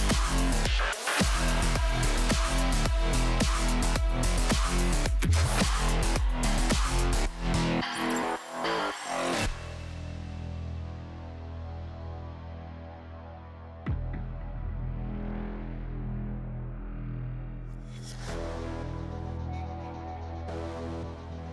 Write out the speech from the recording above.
(no speech)